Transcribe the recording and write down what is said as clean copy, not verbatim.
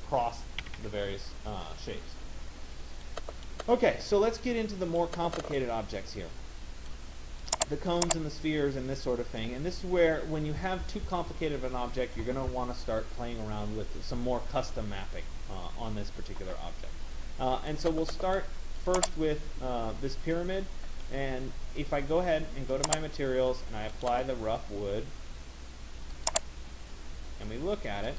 across the various shapes. Okay, so let's get into the more complicated objects here. The cones and the spheres and this sort of thing. And this is where, when you have too complicated of an object, you're going to want to start playing around with some more custom mapping on this particular object. And so we'll start first with this pyramid. And if I go ahead and go to my materials and I apply the rough wood, and we look at it,